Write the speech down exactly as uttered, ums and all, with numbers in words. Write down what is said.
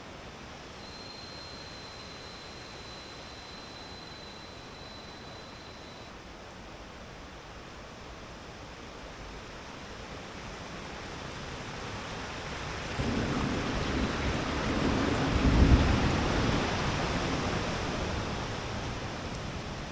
(no speech)